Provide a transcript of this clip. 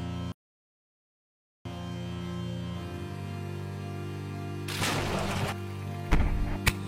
(no speech)